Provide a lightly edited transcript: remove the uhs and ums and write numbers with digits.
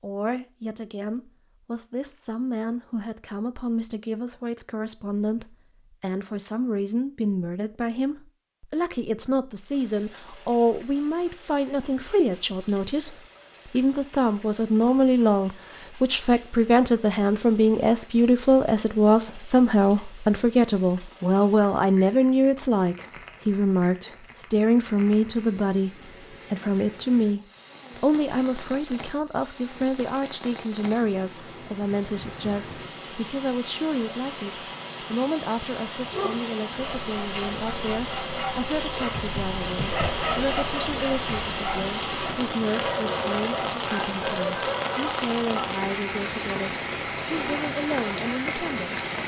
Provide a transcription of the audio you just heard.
Or, yet again, was this some man who had come upon Mr. Gilverthwaite's correspondent, and for some reason been murdered by him? "Lucky it's not the season, or we might find nothing free at short notice." Even the thumb was abnormally long, which fact prevented the hand from being as beautiful as it was, somehow, unforgettable. "Well, well, I never knew its like," he remarked, staring from me to the body, and from it to me. "Only I'm afraid we can't ask your friend the Archdeacon to marry us, as I meant to suggest, because I was sure you'd like it." The moment after I switched on the electricity in the room out there, I heard a taxi drive away. The repetition irritated the girl, whose nerves were strained to freezing point. "Miss Vale and I will go together. 2 women alone and independent.